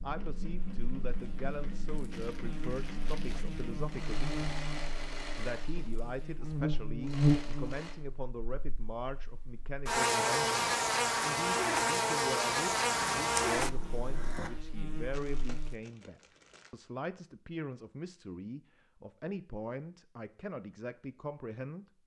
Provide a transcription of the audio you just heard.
I perceive too that the gallant soldier preferred topics of philosophical interest, that he delighted especially in commenting upon the rapid march of mechanical inventions. Indeed, this was the point to which he invariably came back. The slightest appearance of mystery of any point I cannot exactly comprehend,